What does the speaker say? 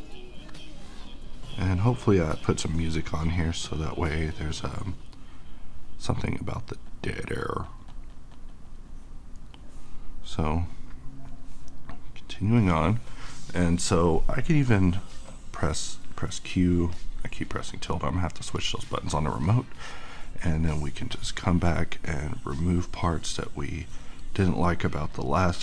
And hopefully put some music on here so that way there's something about the dead air. So continuing on, and so I can even press Q. I keep pressing tilde. I'm gonna have to switch those buttons on the remote, and then we can just come back and remove parts that we didn't like about the last